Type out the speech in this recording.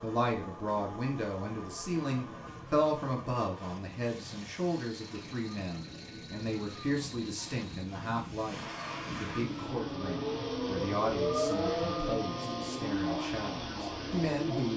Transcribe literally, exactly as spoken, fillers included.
The light of a broad window under the ceiling fell from above on the heads and shoulders of the three men, and they were fiercely distinct in the half-light of the big court room, where the audience seemed composed of staring shadows. Men who,